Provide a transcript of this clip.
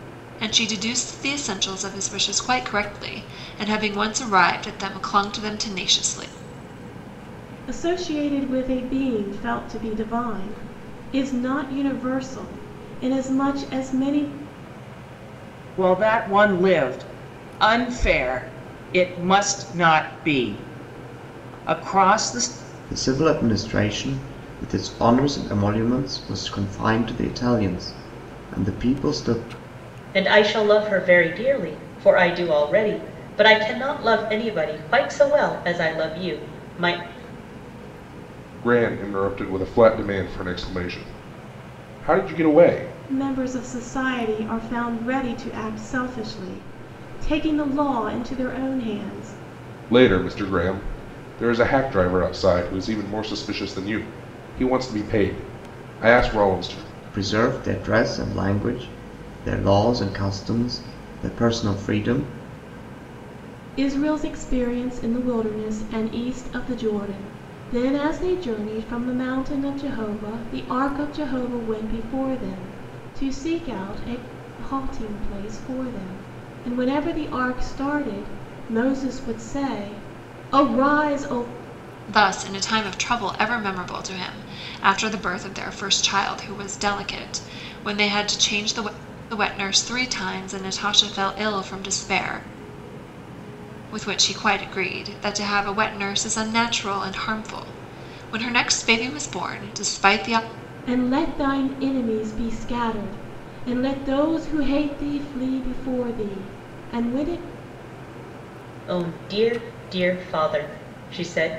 And she deduced the essentials of his wishes quite correctly, and having once arrived at them clung to them tenaciously. Associated with a being felt to be divine is not universal, inasmuch as many... Well, that one lived. Unfair. It must not be. Across the civil administration, with its honors and emoluments, was confined to the Italians, and the people stood. And I shall love her very dearly, for I do already, but I cannot love anybody quite so well as I love you, my... Gran interrupted with a flat demand for an exclamation. How did you get away? Members of society are found ready to act selfishly, taking the law into their own hands. Later, Mr. Graham, there is a hack driver outside who is even more suspicious than you. He wants to be paid. I asked Rollins to preserve their dress and language, their laws and customs, their personal freedom. Israel's experience in the wilderness and east of the Jordan. Then as they journeyed from the mountain of Jehovah, the ark of Jehovah went before them, to seek out a halting place for them. And whenever the ark started, Moses would say, "Arise, O..." Thus, in a time of trouble ever memorable to him, after the birth of their first child, who was delicate, when they had to change the wet nurse 3 times, and Natasha fell ill from despair, with which he quite agreed, that to have a wet nurse is unnatural and harmful. When her next baby was born, despite the... And let thine enemies be scattered, and let those who hate thee flee before thee. And when it... Oh, dear, dear father, she said,